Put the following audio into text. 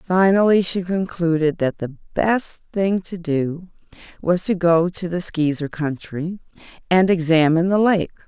Finally, she concluded that the best thing to do was to go to the Skeezer country and examine the lake.